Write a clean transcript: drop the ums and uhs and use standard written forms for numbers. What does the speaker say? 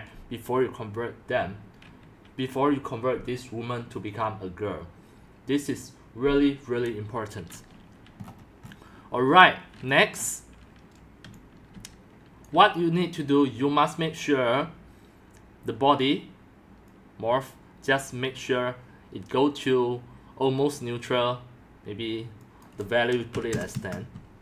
before you convert this woman to become a girl. This is really, really important. Alright, next, what you need to do, you must make sure the body morph, just make sure it go to almost neutral. Maybe the value, put it as 10.